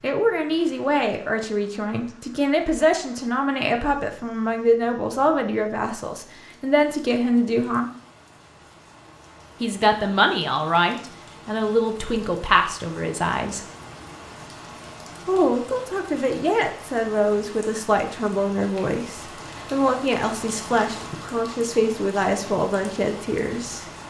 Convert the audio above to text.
It were an easy way, Archie rejoined, to gain a possession to nominate a puppet from among the nobles already your vassals, and then to get him to do harm. He's got the money, all right, and a little twinkle passed over his eyes. Oh, don't talk of it yet, said Rose, with a slight tremble in her voice, and looking at Elsie's flushed, conscious face with eyes full of unshed tears.